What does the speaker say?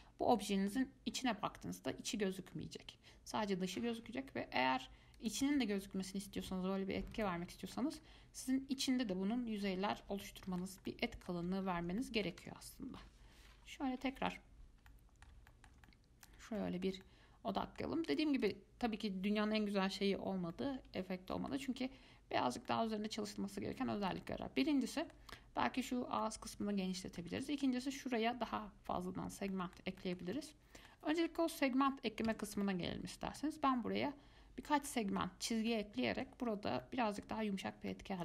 Bu objenizin içine baktığınızda içi gözükmeyecek. Sadece dışı gözükecek ve eğer içinin de gözükmesini istiyorsanız, öyle bir etki vermek istiyorsanız sizin içinde de bunun yüzeyler oluşturmanız, bir et kalınlığı vermeniz gerekiyor aslında. Şöyle tekrar şöyle bir odaklayalım. Dediğim gibi tabii ki dünyanın en güzel şeyi olmadı, efekt olmadı. Çünkü birazcık daha üzerinde çalışılması gereken özellikler var. Birincisi belki şu ağız kısmını genişletebiliriz. İkincisi şuraya daha fazladan segment ekleyebiliriz. Öncelikle o segment ekleme kısmına gelelim isterseniz. Ben buraya birkaç segment çizgi ekleyerek burada birazcık daha yumuşak bir etki elde